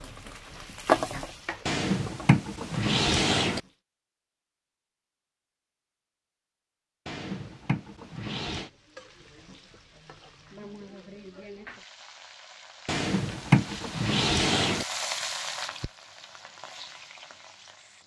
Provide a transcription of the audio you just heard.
Vamos a abrir bien esto.